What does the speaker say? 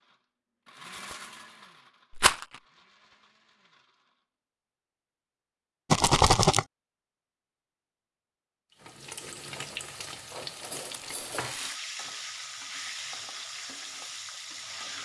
(no speech)